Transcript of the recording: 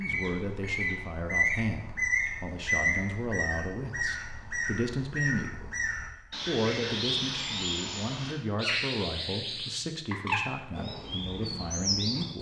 were that they should be fired offhand, while the shotguns were allowed a rest, the distance being equal, or that the distance should be 100 yards for a rifle to 60 for the shotgun, the mode of firing being equal.